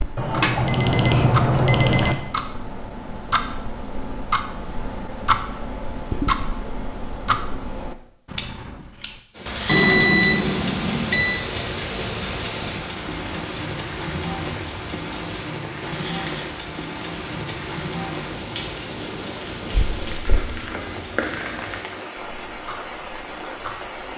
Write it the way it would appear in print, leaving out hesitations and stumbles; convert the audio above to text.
(no speech)